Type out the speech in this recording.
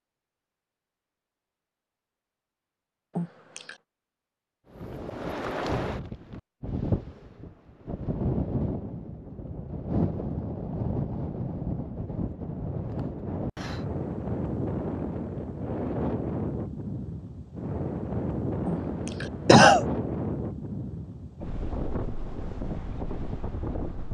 (no speech)